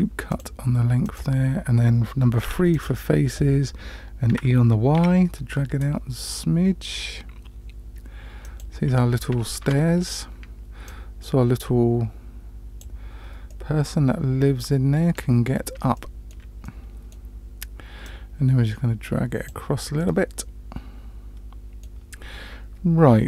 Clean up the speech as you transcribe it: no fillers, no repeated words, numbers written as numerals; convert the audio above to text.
cut on the length there, and then number 3 for faces, and E on the Y to drag it out a smidge. These are little stairs, so our little person that lives in there can get up. And then we're just going to drag it across a little bit. Right.